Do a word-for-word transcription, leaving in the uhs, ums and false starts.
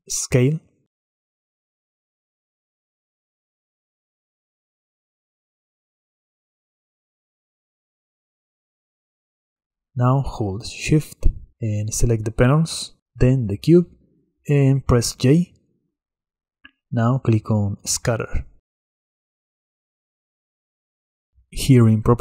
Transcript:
scale. Now hold Shift and select the panels, then the cube, and press J. Now click on Scatter. Here in Properties,